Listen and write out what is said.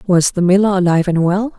Was the miller alive and well?